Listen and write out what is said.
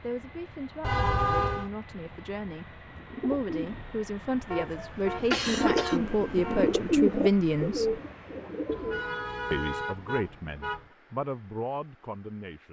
There was a brief interruption in the monotony of the journey. Mulrady, who was in front of the others, rode hastily back to report the approach of a troop of Indians. Of great men, but of broad condemnation.